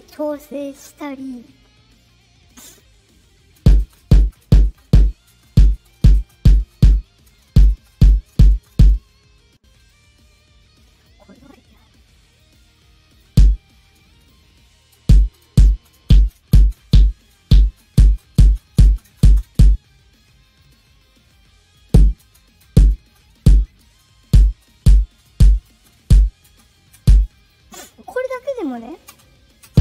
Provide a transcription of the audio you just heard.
調整したり、これだけでもね